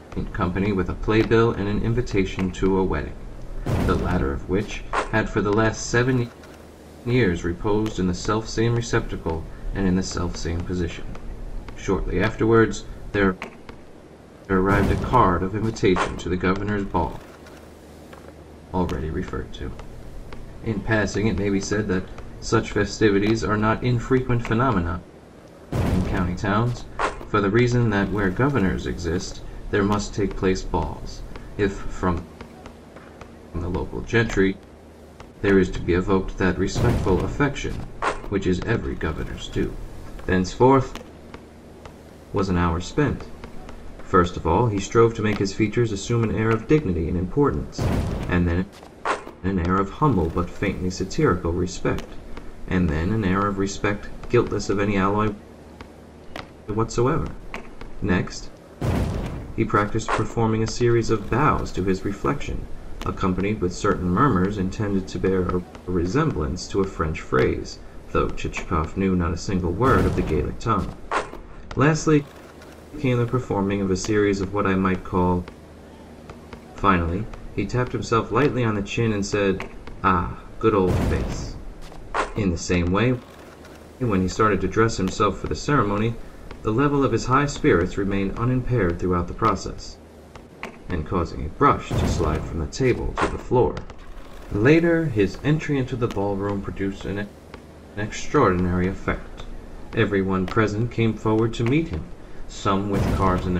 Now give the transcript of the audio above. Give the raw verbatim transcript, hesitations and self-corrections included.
in company with a playbill and an invitation to a wedding, the latter of which had for the last seven years reposed in the self-same receptacle and in the self-same position. Shortly afterwards, there arrived a card of invitation to the governor's ball, already referred to. In passing, it may be said that such festivities are not infrequent phenomena in county towns, for the reason that where governors exist, there must take place balls, if from the local gentry there is to be evoked that respectful affection which is every governor's due. Thenceforth was an hour spent. First of all, he strove to make his features assume an air of dignity and importance, and then an air of humble but faintly satirical respect, and then an air of respect guiltless of any alloy whatsoever. Next, he practiced performing a series of bows to his reflection, accompanied with certain murmurs intended to bear a resemblance to a French phrase, though Chichikov knew not a single word of the Gaelic tongue. Lastly came the performing of a series of what I might call... Finally, he tapped himself lightly on the chin and said, "Ah, good old face." In the same way, when he started to dress himself for the ceremony, the level of his high spirits remained unimpaired throughout the process, and causing a brush to slide from the table to the floor. Later, his entry into the ballroom produced an, an extraordinary effect. Everyone present came forward to meet him, some with cards in